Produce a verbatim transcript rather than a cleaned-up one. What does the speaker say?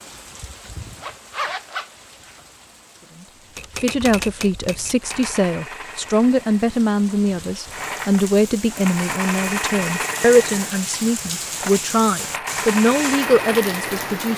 Fitted out a fleet of sixty sail, stronger and better manned than the others, and awaited the enemy on their return. Brereton and Smeaton were tried, but no legal evidence was produced